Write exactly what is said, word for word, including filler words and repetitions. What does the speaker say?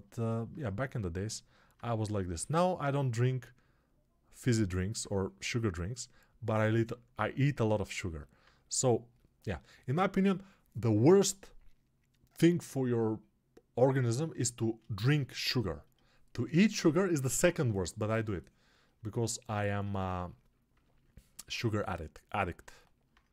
But, uh, yeah, back in the days, I was like this. Now I don't drink fizzy drinks or sugar drinks, but I eat, I eat a lot of sugar. So, yeah, in my opinion, the worst thing for your organism is to drink sugar. To eat sugar is the second worst, but I do it because I am a sugar addict. addict.